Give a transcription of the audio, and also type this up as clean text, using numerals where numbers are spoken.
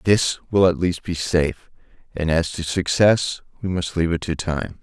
This will at least be safe, and as to success, we must leave it to time.